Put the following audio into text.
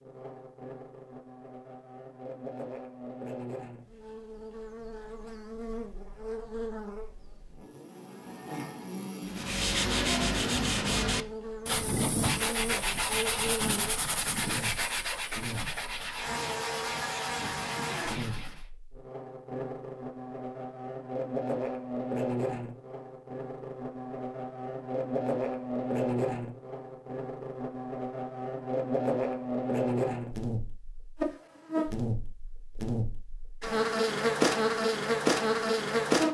(no speech)